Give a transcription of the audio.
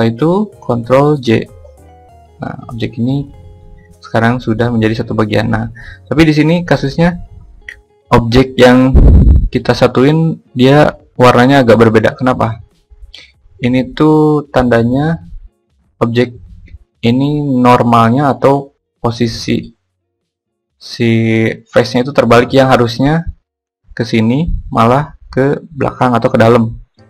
itu Ctrl J. Nah, objek ini sekarang sudah menjadi satu bagian. Nah, tapi di sini kasusnya objek yang kita satuin dia warnanya agak berbeda. Kenapa? Ini tuh tandanya objek ini normalnya atau posisi si face-nya itu terbalik, yang harusnya ke sini malah ke belakang atau ke dalam.